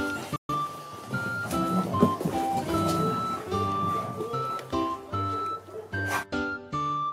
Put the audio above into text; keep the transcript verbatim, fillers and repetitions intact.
(no speech)